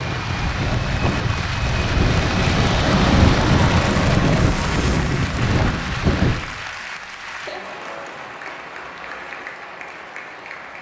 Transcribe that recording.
(no speech)